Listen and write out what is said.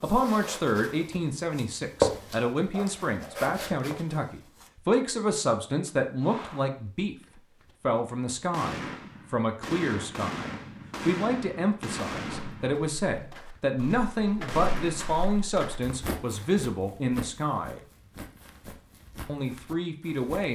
Upon March 3, 1876, at Olympian Springs, Bath County, Kentucky, flakes of a substance that looked like beef fell from the sky, from a clear sky. We'd like to emphasize that it was said that nothing but this falling substance was visible in the sky. Only 3 feet away